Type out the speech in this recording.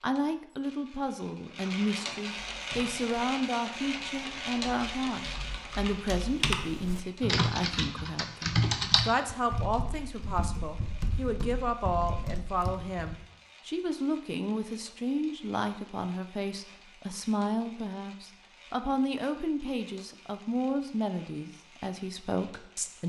I like a little puzzle and mystery. They surround our future and our heart, and the present would be insipid, I think, without them. God's help, all things were possible. He would give up all and follow him. She was looking with a strange light upon her face, a smile perhaps, upon the open pages of Moore's Melodies as he spoke.